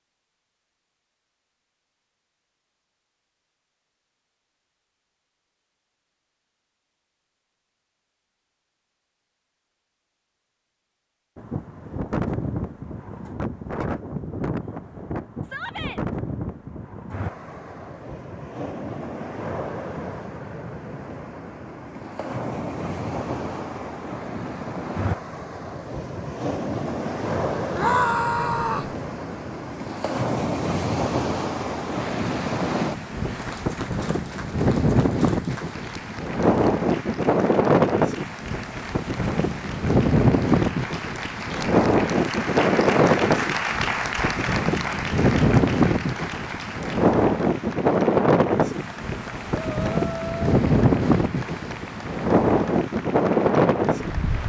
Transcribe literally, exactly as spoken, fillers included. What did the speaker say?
(no speech)